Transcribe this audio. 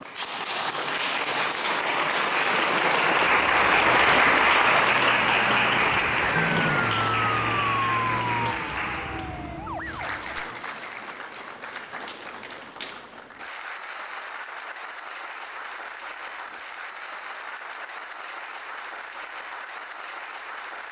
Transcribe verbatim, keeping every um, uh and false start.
(no speech)